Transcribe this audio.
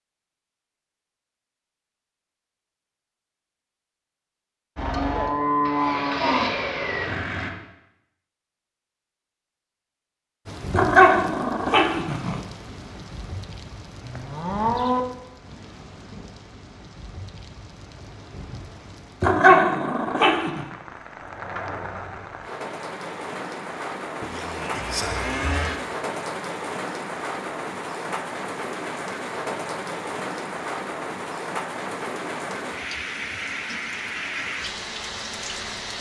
(no speech)